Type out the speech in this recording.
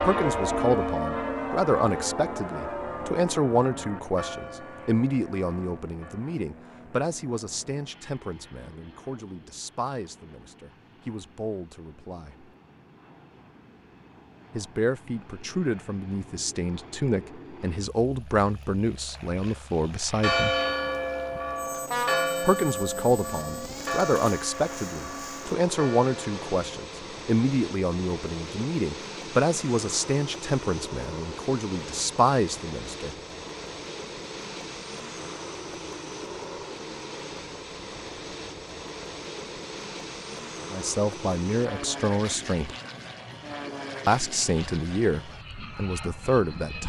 Perkins was called upon, rather unexpectedly, to answer one or two questions immediately on the opening of the meeting, but as he was a stanch temperance man and cordially despised the minister, he was bold to reply. His bare feet protruded from beneath his stained tunic, and his old brown burnous lay on the floor beside him. Perkins was called upon, rather unexpectedly, to answer one or two questions immediately on the opening of the meeting, but as he was a stanch temperance man and cordially despised the minister, myself by mere external restraint, last saint in the year, and was the third of that